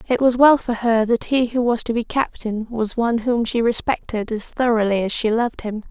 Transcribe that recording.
It was well for her that he who was to be captain was one whom she respected as thoroughly as she loved him.